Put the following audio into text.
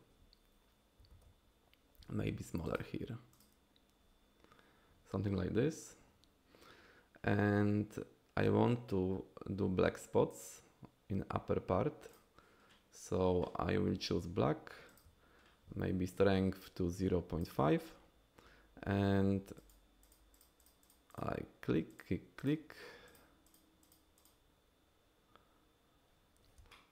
maybe smaller here, something like this. And I want to do black spots in upper part, so I will choose black, maybe strength to 0.5, and I click,